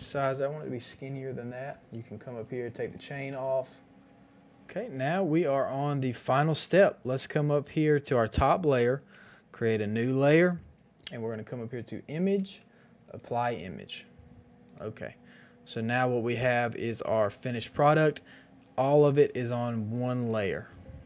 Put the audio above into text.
size. I want it to be skinnier than that. You can come up here, take the chain off. Okay, now we are on the final step. Let's come up here to our top layer, create a new layer, and we're going to come up here to image, apply image. Okay, so now what we have is our finished product. All of it is on one layer.